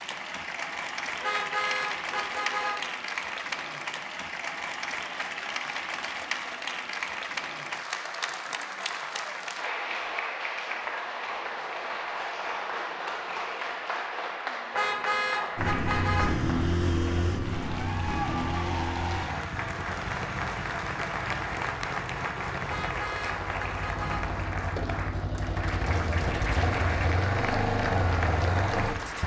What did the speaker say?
(no speech)